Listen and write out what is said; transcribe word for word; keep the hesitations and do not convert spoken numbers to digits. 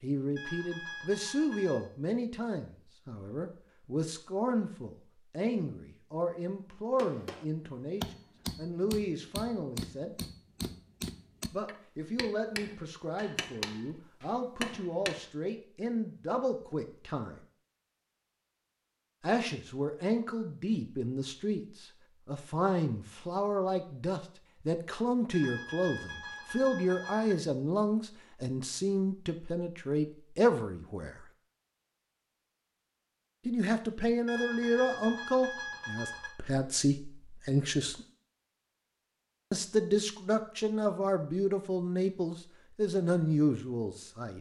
He repeated Vesuvio many times, however, with scornful, angry, or imploring intonations. And Louise finally said, "But if you'll let me prescribe for you, I'll put you all straight in double quick time." Ashes were ankle deep in the streets. A fine, flour-like dust that clung to your clothing, filled your eyes and lungs, and seemed to penetrate everywhere. "Did you have to pay another lira, Uncle?" asked Patsy, anxiously. "The destruction of our beautiful Naples is an unusual sight,"